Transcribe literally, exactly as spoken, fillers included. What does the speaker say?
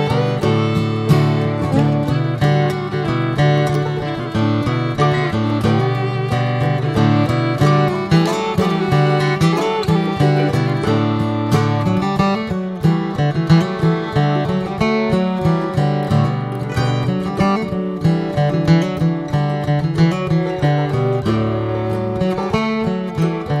(no speech)